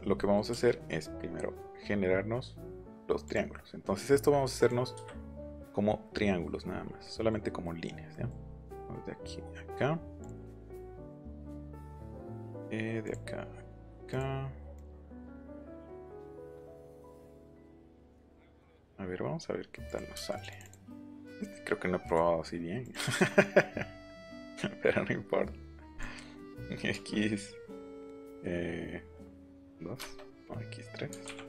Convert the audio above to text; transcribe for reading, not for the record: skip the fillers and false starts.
lo que vamos a hacer es primero generarnos los triángulos. Entonces esto vamos a hacernos como triángulos nada más, solamente como líneas, ¿ya? Vamos de aquí a acá, de acá a acá. A ver, vamos a ver qué tal nos sale. Creo que no he probado así bien. Pero no importa. X 2. No, X 3.